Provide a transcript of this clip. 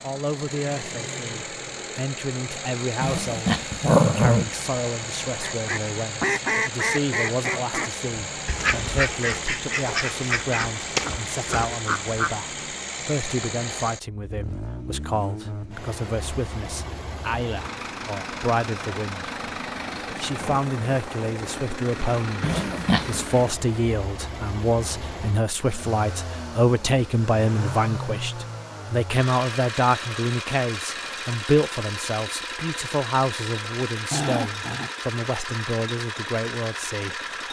all over the earth they flew, entering into every household, carrying sorrow and distress wherever they went. The deceiver wasn't last to see, and Hercules picked up the apples from the ground and set out on his way back. The first who began fighting with him was called, because of her swiftness, Ayla, or Bride of the Wind. She found in Hercules a swifter opponent, was forced to yield, and was, in her swift flight, overtaken by him and vanquished. They came out of their dark and gloomy caves, and built for themselves beautiful houses of wood and stone, from the western borders of the Great World Sea